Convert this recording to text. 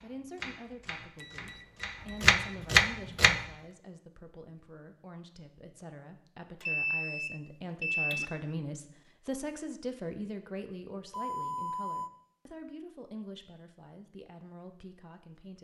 But in certain other tropical groups, and in some of our English butterflies, as the purple emperor, orange tip, etc., Apatura iris and Anthocharis cardaminus, the sexes differ either greatly or slightly in color. With our beautiful English butterflies, the admiral, peacock, and painted